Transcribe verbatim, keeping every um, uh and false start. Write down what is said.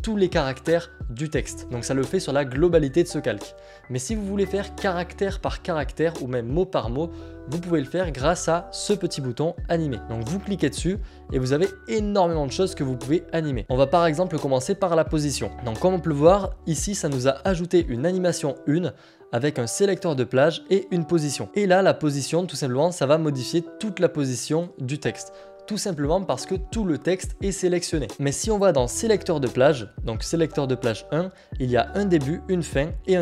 tous les caractères du texte. Donc ça le fait sur la globalité de ce calque. Mais si vous voulez faire caractère par caractère ou même mot par mot, vous pouvez le faire grâce à ce petit bouton animer. Donc vous cliquez dessus et vous avez énormément de choses que vous pouvez animer. On va par exemple commencer par la position. Donc comme on peut le voir, ici ça nous a ajouté une animation un avec un sélecteur de plage et une position. Et là la position, tout simplement, ça va modifier toute la position du texte. Tout simplement parce que tout le texte est sélectionné. Mais si on va dans sélecteur de plage, donc sélecteur de plage un, il y a un début, une fin et un